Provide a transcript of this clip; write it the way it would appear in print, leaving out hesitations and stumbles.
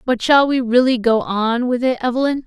But shall we really go on with it, Evelyn?